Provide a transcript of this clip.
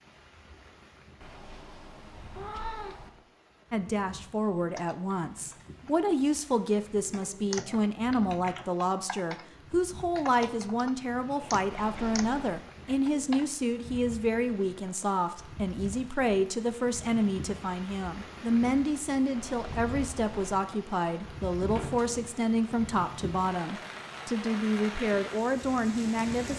Had dashed forward at once. What a useful gift this must be to an animal like the lobster, whose whole life is one terrible fight after another. In his new suit, he is very weak and soft, an easy prey to the first enemy to find him. The men descended till every step was occupied, the little force extending from top to bottom. To be repaired or adorn he magnificently